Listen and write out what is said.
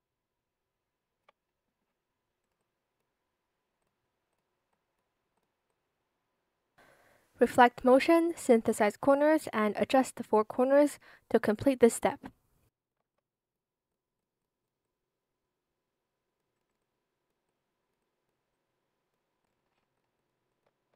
Reflect motion, synthesize corners, and adjust the 4 corners to complete this step.